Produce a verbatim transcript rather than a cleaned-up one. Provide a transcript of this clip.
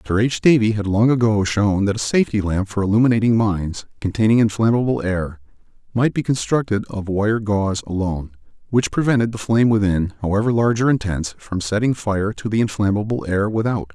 Sir H. Davy had long ago shown that a safety lamp for illuminating mines containing inflammable air might be constructed of wire gauze alone, which prevented the flame within, however large or intense, from setting fire to the inflammable air without.